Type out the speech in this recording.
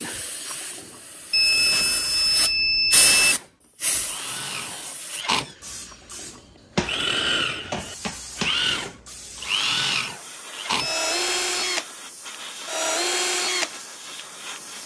(no speech)